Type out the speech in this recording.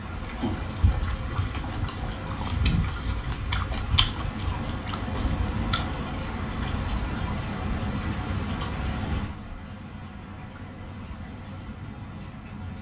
(no speech)